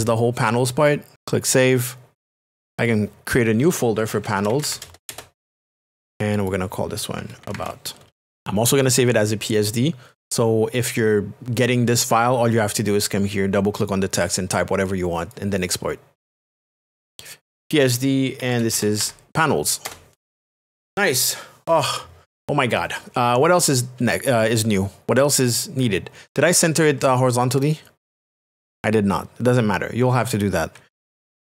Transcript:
the whole panels part. Click save. I can create a new folder for panels. And we're going to call this one about. I'm also going to save it as a PSD. So if you're getting this file, all you have to do is come here, double click on the text and type whatever you want and then export. PSD, and this is panels. Nice. Oh my God. What else is new? What else is needed? Did I center it horizontally? I did not. It doesn't matter. You'll have to do that.